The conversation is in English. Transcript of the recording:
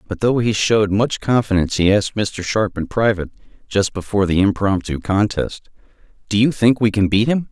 But though he showed much confidence, he asked Mr. Sharp in private, just before the impromptu contest, "Do you think we can beat him?"